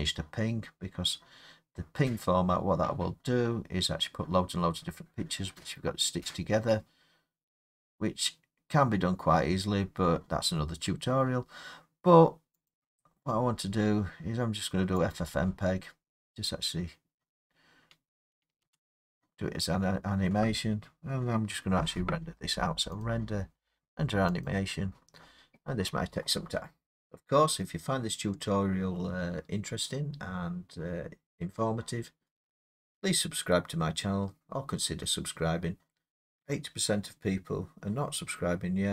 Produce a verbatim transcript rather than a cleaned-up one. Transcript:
is to ping, because the ping format, what that will do is actually put loads and loads of different pictures which you've got to stitch together, which can be done quite easily, but that's another tutorial. But what I want to do is I'm just going to do F F mpeg, just actually do it as an animation, and I'm just going to actually render this out. So render, enter animation, and this might take some time. Of course, if you find this tutorial uh, interesting and uh, informative, please subscribe to my channel or consider subscribing. eighty percent of people are not subscribing yet.